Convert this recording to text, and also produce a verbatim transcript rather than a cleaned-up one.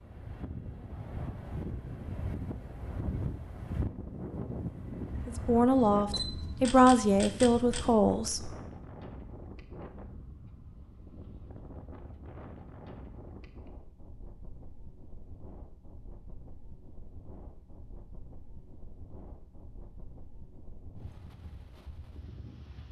It's borne aloft, a brazier filled with coals.